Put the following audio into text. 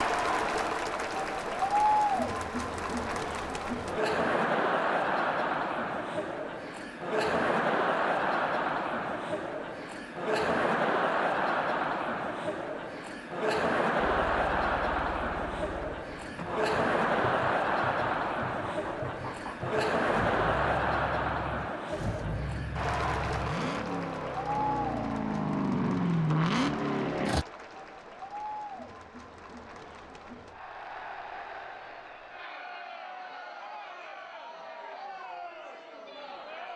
(no speech)